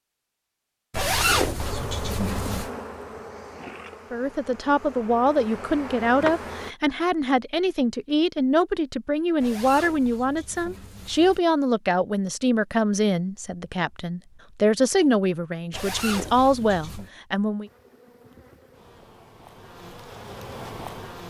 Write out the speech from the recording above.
Berth at the top of the wall that you couldn't get out of, and hadn't had anything to eat and nobody to bring you any water when you wanted some? She'll be on the lookout when the steamer comes in, said the captain. There's a signal we've arranged, which means all's well, and when we...